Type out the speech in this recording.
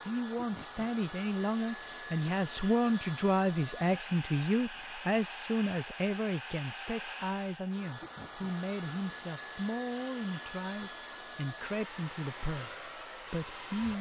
He won't stand it any longer, and he has sworn to drive his axe into you as soon as ever he can set eyes on you. He made himself small in trials and crept into the pearl, but he